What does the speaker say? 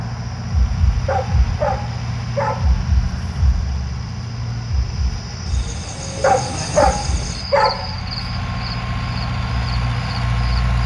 (no speech)